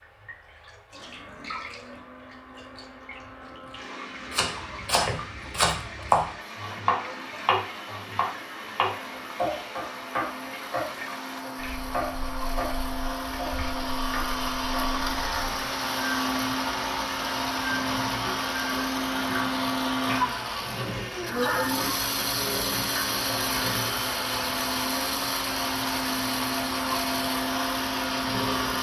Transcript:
(no speech)